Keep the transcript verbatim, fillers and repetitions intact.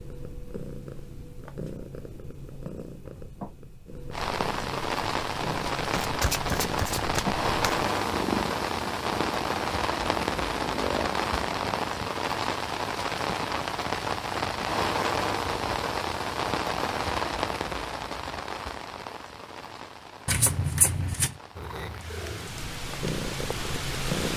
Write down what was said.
(no speech)